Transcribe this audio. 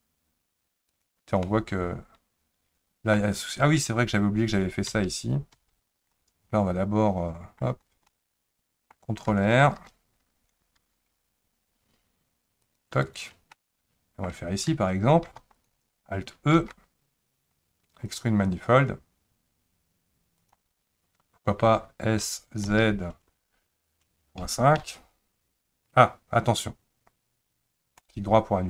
Tiens, on voit que... Là, ah oui, c'est vrai que j'avais oublié que j'avais fait ça ici. Là, on va d'abord... hop. CTRL R. Toc. On va le faire ici, par exemple. Alt E. Extrude Manifold. Pourquoi pas SZ.5. Ah, attention. Clic droit pour annuler.